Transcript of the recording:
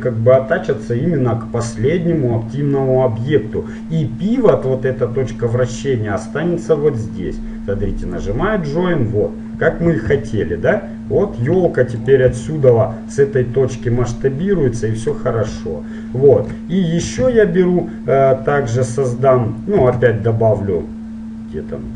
как бы атачатся именно к последнему активному объекту. И пивот, вот эта точка вращения, останется вот здесь. Смотрите, нажимаю Join, вот, как мы и хотели, да? Вот елка теперь отсюда с этой точки масштабируется, и все хорошо. Вот. И еще я беру, также создам, ну опять добавлю, где там,